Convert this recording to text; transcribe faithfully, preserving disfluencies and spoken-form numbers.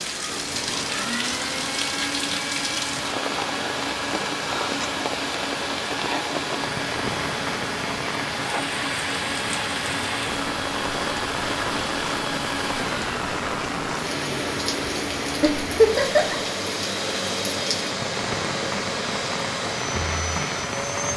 (no speech)